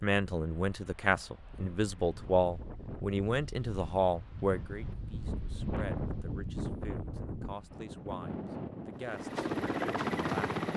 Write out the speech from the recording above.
mantle and went to the castle, invisible to all. When he went into the hall, where a great feast was spread with the richest foods and the costliest wines, the guests were